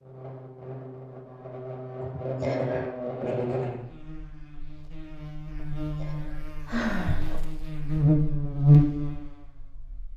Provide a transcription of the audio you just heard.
(no speech)